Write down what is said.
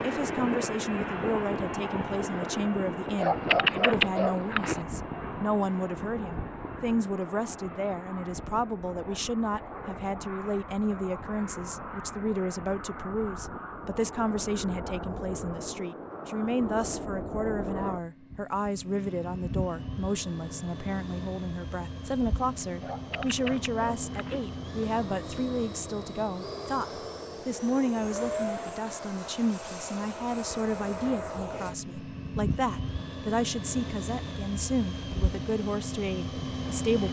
If his conversation with the wheelwright had taken place in the chamber of the inn, it would have had no witnesses. No one would have heard him. Things would have rested there, and it is probable that we should not have had to relate any of the occurrences which the reader is about to peruse. But this conversation had taken place in the street. She remained thus for a quarter of an hour, her eyes riveted on the door, motionless and apparently holding her breath. 7 o'clock, sir. We shall reach Arras at 8. We have but 3 leagues still to go. Talk. This morning I was looking at the dust on the chimney-piece, and I had a sort of idea come across me, like that I should see Cosette again soon, but with a good horse to aid, a stable